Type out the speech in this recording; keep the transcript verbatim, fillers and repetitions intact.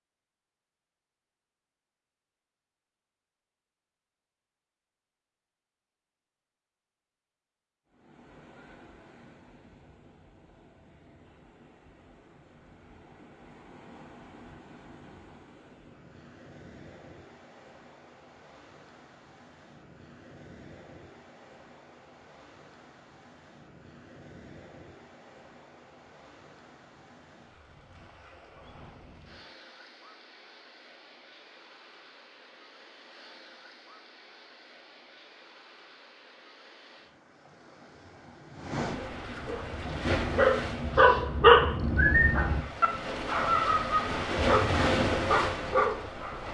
(no speech)